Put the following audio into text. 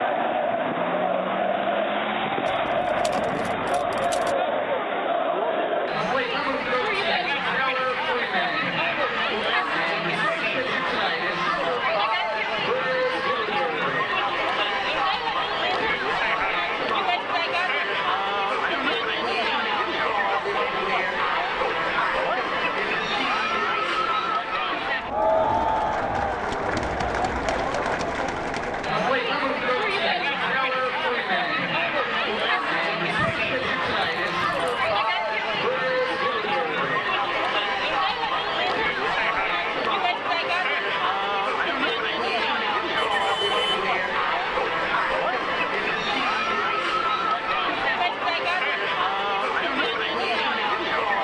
(no speech)